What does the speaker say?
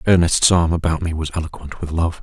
Ernest's arm about me was eloquent with love.